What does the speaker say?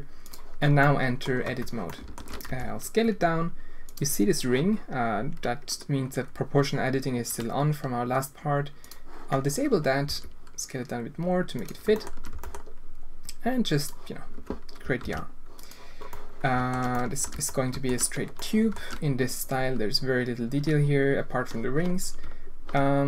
and now enter edit mode. I'll scale it down. You see this ring, that means that proportional editing is still on from our last part. I'll disable that, scale it down a bit more to make it fit, and just, create the arm. This is going to be a straight tube in this style. There's very little detail here apart from the rings.